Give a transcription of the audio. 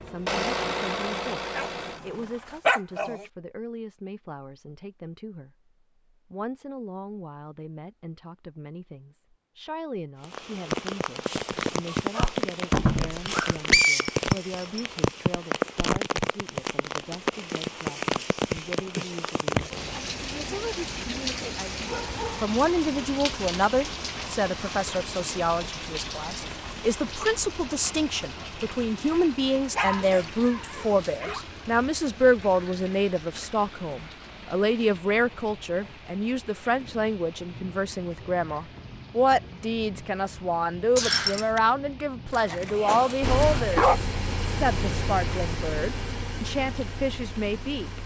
Sometimes something was built. It was his custom to search for the earliest Mayflowers and take them to her. Once in a long while they met and talked of many things. Shyly enough, he had a pintail, and they set out together to the barren young field, where the arbutus trailed its stars of sweetness under the dusty dead grasses and withered leaves of the earth. The ability to communicate ideas from one individual to another, said a professor of sociology to his class, is the principal distinction between human beings and their brute forebears. Now, Mrs. Bergwald was a native of Stockholm, a lady of rare culture, and used the French language in conversing with Grandma. What deeds can a swan do but swim around and give pleasure to all beholders? Said the sparkling bird. Enchanted fish as may be,